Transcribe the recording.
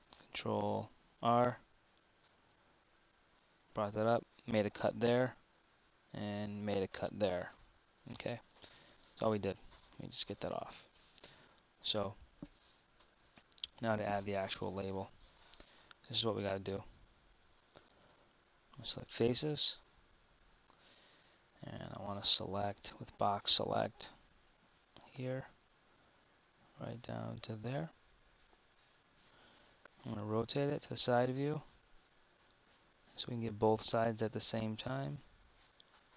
Control R, brought that up, made a cut there, and made a cut there. Okay, that's all we did. Let me just get that off. So now to add the actual label, this is what we got to do. Select faces, and I want to select with box select here, right down to there. I'm going to rotate it to the side view so we can get both sides at the same time.